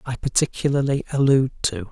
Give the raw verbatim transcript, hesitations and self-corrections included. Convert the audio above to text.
I particularly allude to.